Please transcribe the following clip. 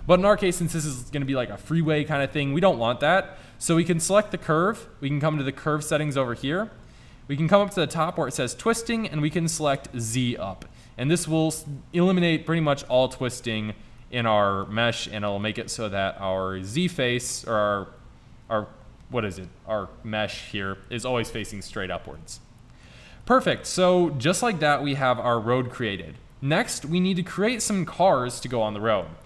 But in our case, since this is going to be like a freeway kind of thing, we don't want that. So we can select the curve. We can come to the curve settings over here. We can come up to the top where it says twisting, and we can select Z up. And this will eliminate pretty much all twisting in our mesh, and it'll make it so that our Z face, or our mesh here is always facing straight upwards. Perfect. So just like that, we have our road created. Next, we need to create some cars to go on the road.